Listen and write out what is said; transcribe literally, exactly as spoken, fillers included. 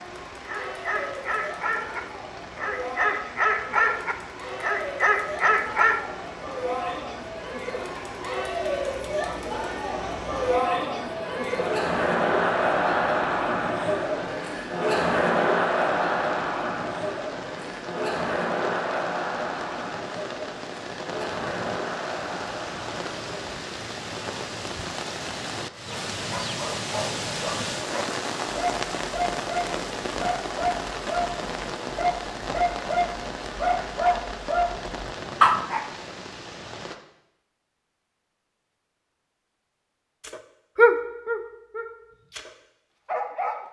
(no speech)